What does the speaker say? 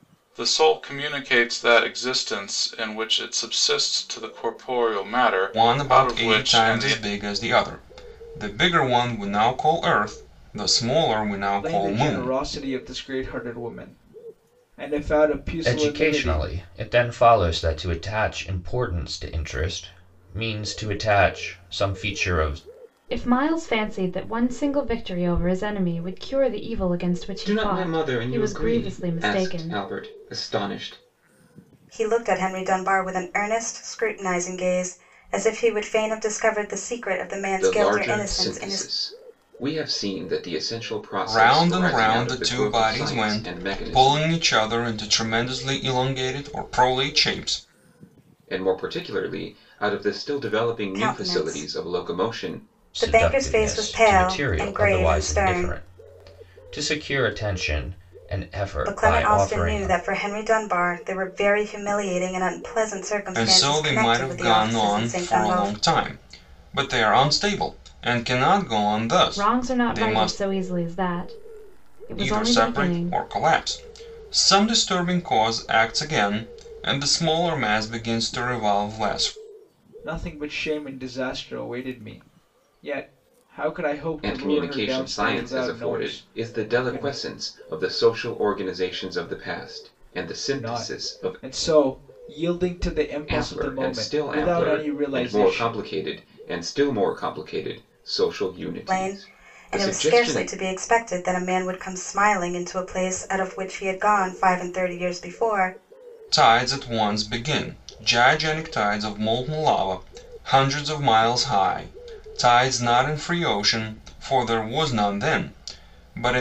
The soul communicates that existence in which it subsists to the corporeal matter, one about 8 times as big as the other. The bigger one we now call Earth, the smaller we now call Moon. The generosity of this great-hearted woman. And if out of educationally, it then follows that to attach importance to interest means to attach some feature of... If Miles fancied that one single victory over his enemy would cure the evil against which he fought, he was grievously mistaken. Asked Albert, astonished. He looked at Henry Dunbar with an earnest, scrutinizing gaze, as if he would fain have discovered the secret of the man's guilt or innocence in his... We have seen that the essential process... Round and round the two bodies went, pulling each other into tremendously elongated or prolate shapes. And more particularly, out of the still developing new facilities of locomotion. The banker's face was pale and grave and stern. To secure attention and effort but Clement Austin knew that for Henry Dunbar there were very humiliating and unpleasant circumstances and so they might have gone on for a long time. But they are unstable and cannot go on thus. Wrongs are not righted so easily as that. It was either separate or collapse. Some disturbing cause acts again, and the smaller mass begins to revolve less. Nothing but shame and disaster awaited me. Yet, how could I hope to communication science has afforded is the deliquescence of the social organizations of the past, and the synthesis of... And so, yielding to the impulse of the moment, without any realization, and more complicated, and still more complicated, social unities. And it was scarcely to be expected that a man would come smiling into a place out of which he had gone 35 years before. Tides at once begin, gigantic tides of molten lava, hundreds of miles high. Tides not in free ocean, for there was none then, but